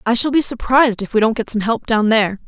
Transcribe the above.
I shall be surprised if we don't get some help down there.